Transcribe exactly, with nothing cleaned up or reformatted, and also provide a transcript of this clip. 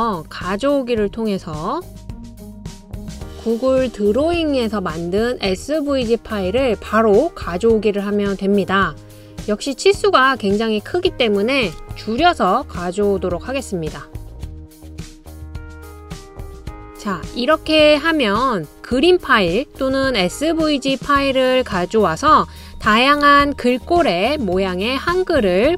가져오기를 통해서 구글 드로잉에서 만든 에스브이지 파일을 바로 가져오기를 하면 됩니다. 역시 치수가 굉장히 크기 때문에 줄여서 가져오도록 하겠습니다. 자, 이렇게 하면 그림 파일 또는 에스브이지 파일을 가져와서 다양한 글꼴의 모양의 한글을